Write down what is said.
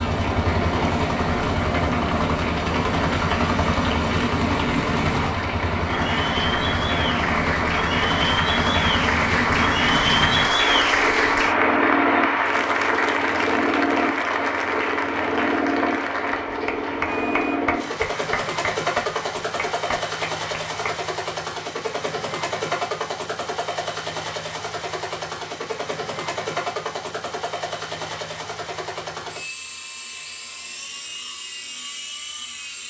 (no speech)